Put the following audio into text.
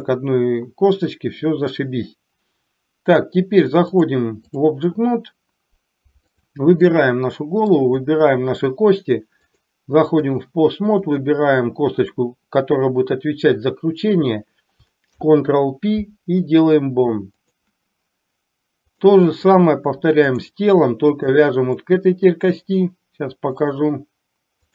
к одной косточке, все зашибись. Так, теперь заходим в Object Mode, выбираем нашу голову, выбираем наши кости, заходим в Pose Mode, выбираем косточку, которая будет отвечать за кручение, Ctrl-P и делаем Bone. То же самое повторяем с телом, только вяжем вот к этой теперь кости, сейчас покажу.